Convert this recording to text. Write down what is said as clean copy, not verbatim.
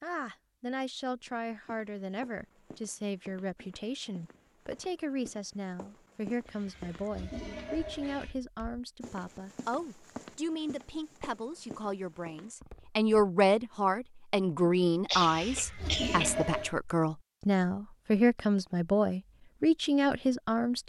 Ah, then I shall try harder than ever to save your reputation. But take a recess now, for here comes my boy, reaching out his arms to Papa. Oh, do you mean the pink pebbles you call your brains? And your red heart and green eyes? Asked the Patchwork Girl. Now, for here comes my boy, reaching out his arms